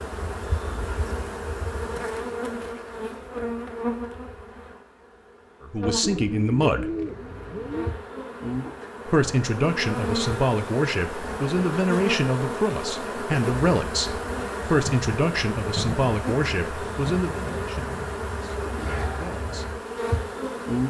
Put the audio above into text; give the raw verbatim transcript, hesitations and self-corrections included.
who was sinking in the mud. First introduction of the symbolic worship was in the veneration of the cross and the relics. First introduction of the symbolic worship was in the veneration of the cross and the relics.